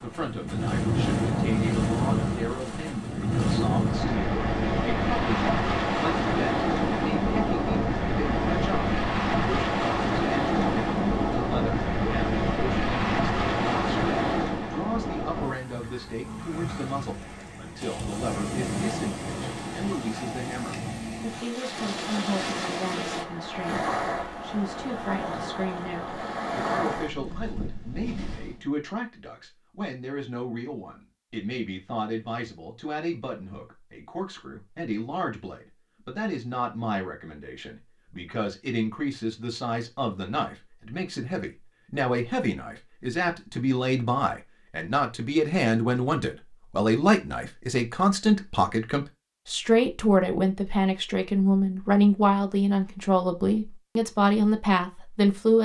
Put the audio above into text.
The front of the knife should contain a long, narrow thin, soft steel, a proper like that, a packing ink, a job, push buttons and leather, and push draws the upper end of the stake towards the muzzle until the lever is disengaged and releases the hammer. The fingers come unholted for 1 second straight. She was too frightened to scream now. An artificial island may be made to attract ducks when there is no real one. It may be thought advisable to add a button hook, a corkscrew, and a large blade, but that is not my recommendation, because it increases the size of the knife and makes it heavy. Now a heavy knife is apt to be laid by, and not to be at hand when wanted, while a light knife is a constant pocket Straight toward it went the panic-stricken woman, running wildly and uncontrollably, its body on the path, then flew